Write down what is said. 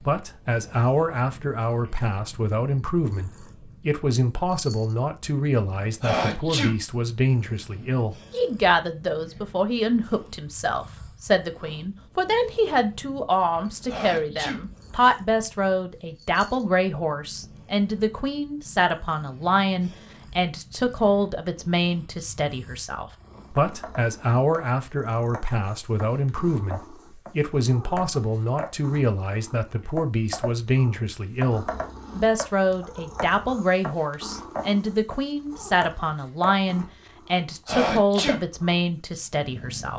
But as hour after hour passed without improvement, it was impossible not to realize that the poor beast was dangerously ill. "He gathered those before he unhooked himself," said the Queen, "for then he had 2 arms to carry them." Pot Best rode a dapple gray horse, and the Queen sat upon a lion and took hold of its mane to steady herself. But as hour after hour passed without improvement, it was impossible not to realize that the poor beast was dangerously ill. Best rode a dapple gray horse, and the Queen sat upon a lion and took hold of its mane to steady herself.